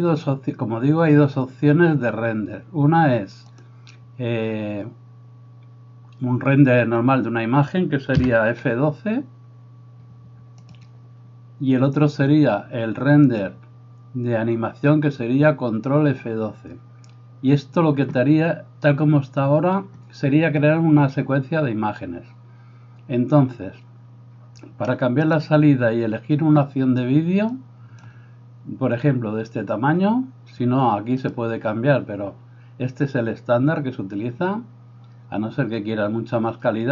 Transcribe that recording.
Como digo, hay dos opciones de render. Una es un render normal de una imagen, que sería F12, y el otro sería el render de animación, que sería control F12. Y esto lo que te haría, tal como está ahora, sería crear una secuencia de imágenes. Entonces, para cambiar la salida y elegir una opción de vídeo, por ejemplo, de este tamaño, si no, aquí se puede cambiar, pero este es el estándar que se utiliza, a no ser que quieras mucha más calidad.